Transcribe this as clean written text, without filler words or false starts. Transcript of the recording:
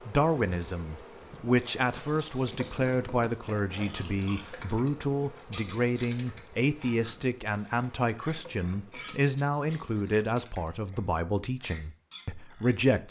Darwinism, which at first was declared by the clergy to be brutal, degrading, atheistic, and anti-Christian, is now included as part of the Bible teaching. Reject